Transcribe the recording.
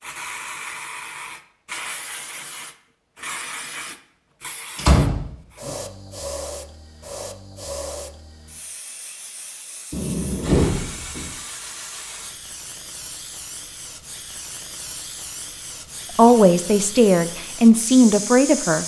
Always they stared and seemed afraid of her.